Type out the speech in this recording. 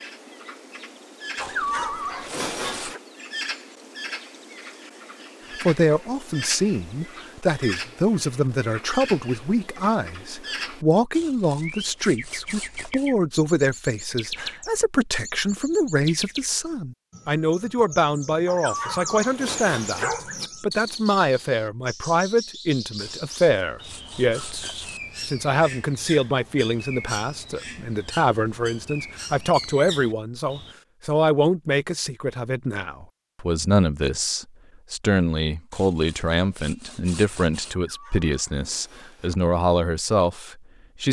For they are often seen, that is, those of them that are troubled with weak eyes, walking along the streets with boards over their faces as a protection from the rays of the sun. I know that you are bound by your office, I quite understand that. But that's my affair, my private, intimate affair. Yet, since I haven't concealed my feelings in the past, in the tavern for instance, I've talked to everyone, so I won't make a secret of it now. Was none of this. Sternly, coldly triumphant, indifferent to its piteousness, as Norhala herself, she